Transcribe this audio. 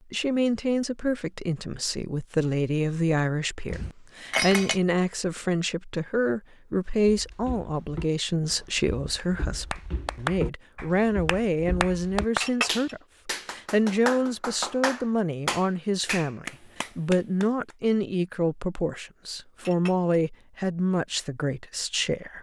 She maintains a perfect intimacy with the lady of the Irish peer, and in acts of friendship to her, repays all obligations she owes her husband. The maid ran away and was never since heard of, and Jones bestowed the money on his family, but not in equal proportions, for Molly had much the greatest share.